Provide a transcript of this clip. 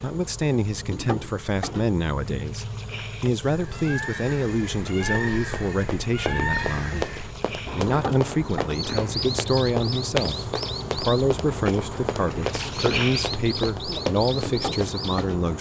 Notwithstanding his contempt for fast men nowadays, he is rather pleased with any allusion to his own youthful reputation in that line, and not unfrequently tells a good story on himself. Parlors were furnished with carpets, curtains, paper, and all the fixtures of modern luxury.